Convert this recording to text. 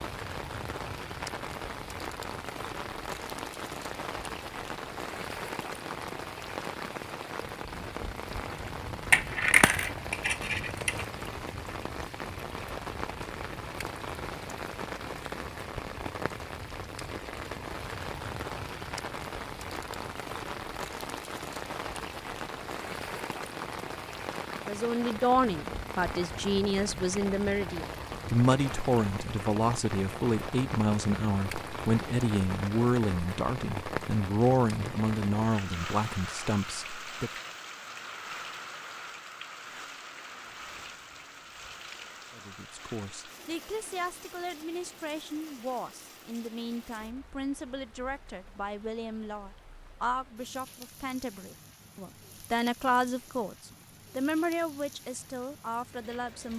Was only dawning, but his genius was in the meridian. The muddy torrent at a velocity of fully 8 miles an hour went eddying, whirling, darting, and roaring among the gnarled and blackened stumps. Its course. The ecclesiastical administration was, in the meantime, principally directed by William Laud, Archbishop of Canterbury, then a class of courts, the memory of which is still, after the lapse of